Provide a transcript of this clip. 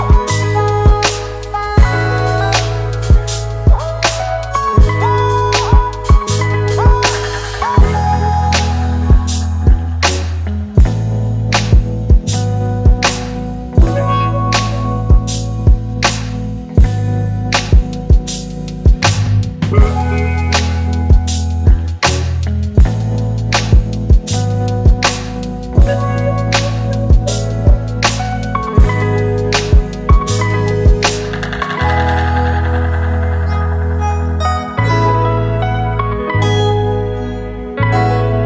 (no speech)